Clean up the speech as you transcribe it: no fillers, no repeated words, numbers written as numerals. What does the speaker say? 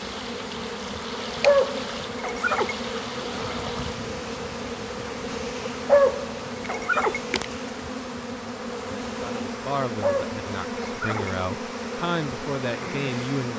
Got him a Farville that had knocked Springer out. Time before that game, you and